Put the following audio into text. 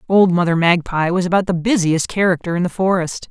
Old Mother Magpie was about the busiest character in the forest.